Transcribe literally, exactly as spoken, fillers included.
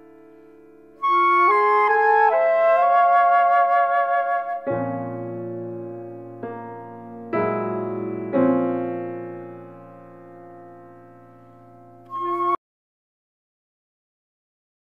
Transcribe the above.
(no speech)